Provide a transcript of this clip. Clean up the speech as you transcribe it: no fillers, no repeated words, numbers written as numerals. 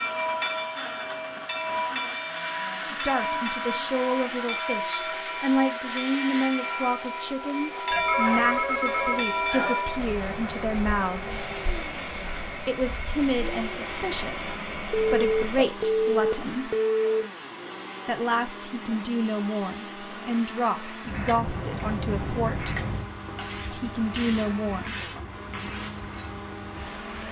She darted into the shoal of little fish, and like grain among a flock of chickens, masses of bleak disappeared into their mouths. It was timid and suspicious, but a great glutton. At last he can do no more, and drops exhausted onto a thwart. He can do no more.